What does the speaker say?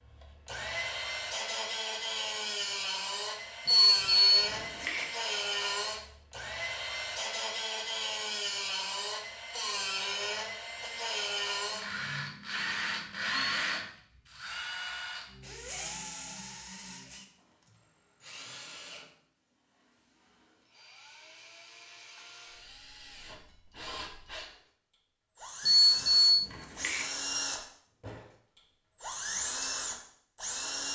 (no speech)